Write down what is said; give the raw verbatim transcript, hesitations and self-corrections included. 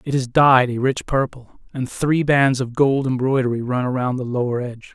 It is dyed a rich purple, and three bands of gold embroidery run around the lower edge.